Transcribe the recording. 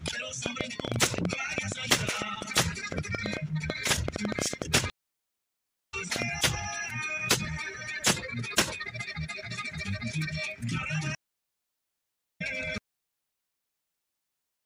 (no speech)